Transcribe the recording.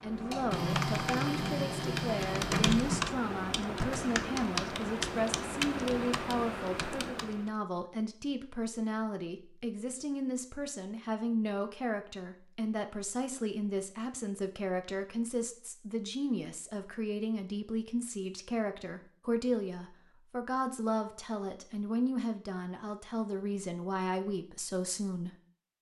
And lo, profound critics declare that in this drama, in the person of Hamlet is expressed singularly powerful, perfectly novel, and deep personality, existing in this person having no character, and that precisely in this absence of character consists the genius of creating a deeply conceived character. Cordelia, for God's love tell it, and when you have done, I'll tell the reason why I weep so soon.